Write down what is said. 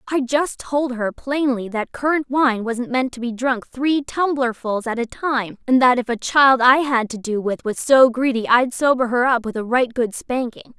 I just told her plainly that currant wine wasn't meant to be drunk 3 tumblerfuls at a time, and that if a child I had to do with was so greedy I'd sober her up with a right good spanking.